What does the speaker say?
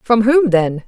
From whom, then?